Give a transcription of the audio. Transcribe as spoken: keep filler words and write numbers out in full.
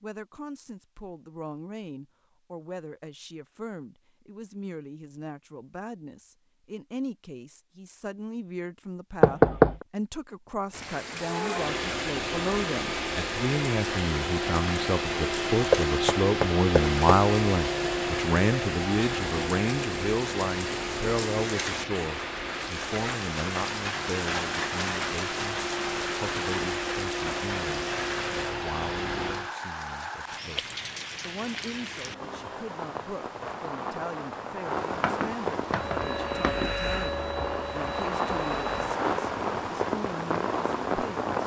Whether Constance pulled the wrong rein, or whether, as she affirmed, it was merely his natural badness, in any case he suddenly veered from the path and took a cross cut down the rocky slope below them. At three in the afternoon he found himself at the foot of a slope more than a mile in length, which ran to the ridge of a range of hills lying parallel with the shore, and forming a monotonous barrier between the basin of cultivated country inland and the flowery scenery of the coast. The one insult that she could not brook, from Italian to fairy, was manner, and she talked Italian, and in case Tony were disgusted, it was only as he pleased.